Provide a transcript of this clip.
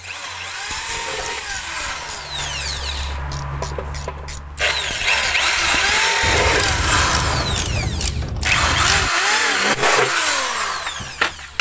(no speech)